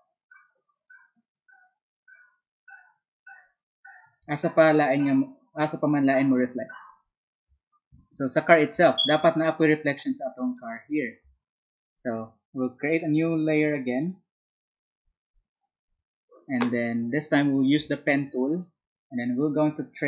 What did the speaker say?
Asa pamanlain mo reflect. So sa car itself, dapat na apoy reflection sa atong car here. So we'll create a new layer again. And then this time we'll use the pen tool. And then we're going to